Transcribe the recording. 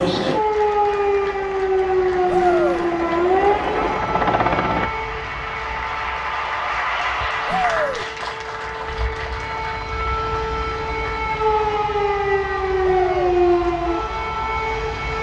(no speech)